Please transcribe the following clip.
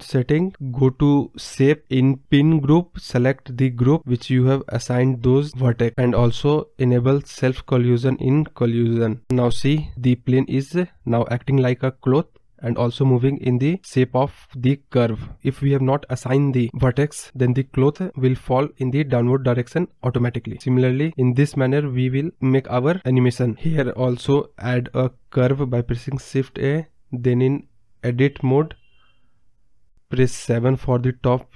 setting, go to shape. In pin group, select the group which you have assigned those vertex, and also enable self collision in collision. Now see, the plane is now acting like a cloth and also moving in the shape of the curve. If we have not assigned the vertex, then the cloth will fall in the downward direction automatically. Similarly, in this manner we will make our animation. Here also add a curve by pressing Shift A, then in edit mode press 7 for the top